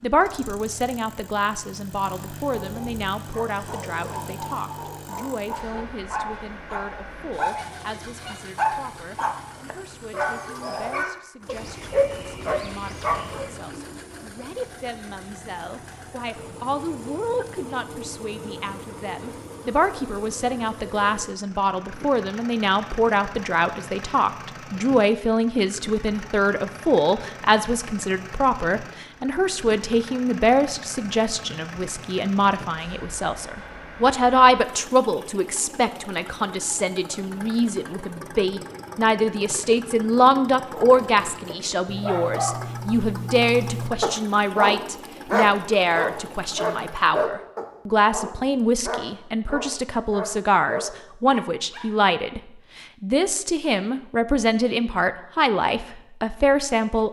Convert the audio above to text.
The barkeeper was setting out the glasses and bottle before them, and they now poured out the draught as they talked, Joy filling his to within a third of full, as was considered proper, and Perceval taking the barest suggestions and modifying themselves. Read them, mademoiselle. Why, all the world could not persuade me out of them. The barkeeper was setting out the glasses and bottle before them, and they now poured out the draught as they talked, Joy filling his to within a third of full, as was considered proper, and Hurstwood taking the barest suggestion of whiskey and modifying it with seltzer. What had I but trouble to expect when I condescended to reason with a baby? Neither the estates in Languedoc or Gascony shall be yours. You have dared to question my right, now dare to question my power. A glass of plain whiskey, and purchased a couple of cigars, one of which he lighted. This, to him, represented in part high life, a fair sample